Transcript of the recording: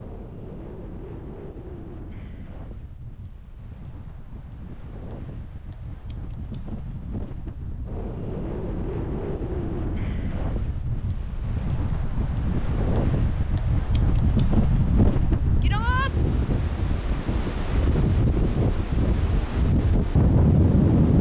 Get off!